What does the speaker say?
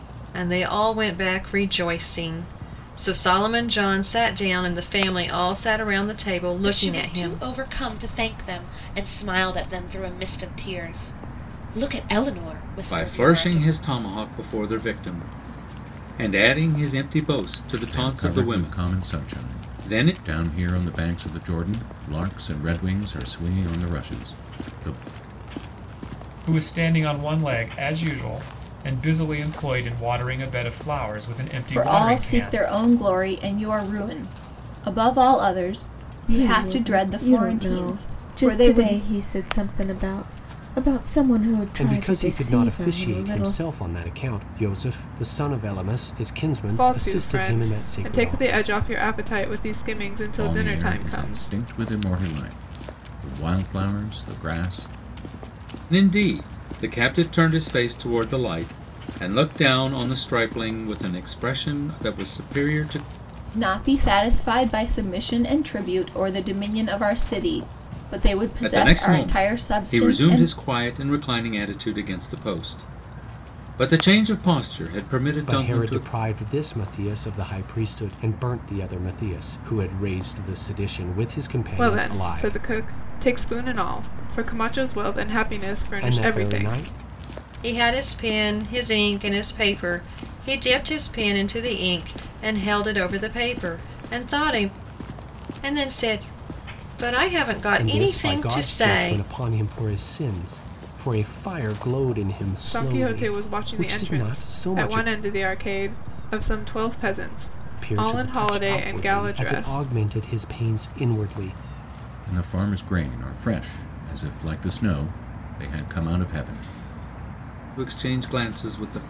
And they all went back rejoicing. So Solomon John sat down, and the family all sat around the table looking at him. But she was too overcome to thank them, and smiled at them through a mist of tears. "Look at Eleanor," whispered By flourishing his tomahawk before their victim, and adding his empty boast to the taunts of the women. Common sunshine. Then it... Down here on the banks of the Jordan, larks and redwings are swinging on the rushes. Who was standing on one leg, as usual, and busily employed in watering a bed of flowers with an empty watering can. For all seek their own glory and your ruin. Above all others, you have to dread the Florentines. Just today he said something about someone who had tried to deceive him. And because he could not officiate himself on that account, Joseph, the son of Elymas, his kinsman, assisted him in that secret and take the edge off your appetite with these skimmings until dinner time comes. Instinct with immortal life. The wildflowers, the grass. And indeed, the captive turned his face toward the light and looked down on the stripling with an expression that was superior to... Not be satisfied by submission and tribute or the dominion of our city, but they would possess our entire substance. He resumed his quiet and reclining attitude against the post. But the change of posture had permitted Duncan to... But Herod deprived this Matthias of the high priesthood and burnt the other Matthias, who had raised the sedition with his companions alive. Well then, said the cook, take spoon and all, for Camacho's wealth and happiness furnish everything. He had his pen, his ink, and his paper. He dipped his pen into the ink and held it over the paper, and then said, "But I haven't got anything to say." Went upon him for his sins, for a fire glowed in him slowly. Don Quixote was watching the entrance at one end of the arcade of some 12 peasants, all in holiday and gala dress. As it augmented his pains inwardly. And the farmer's grain are fresh, as if, like the snow, they had come out of heaven. To exchange glances with the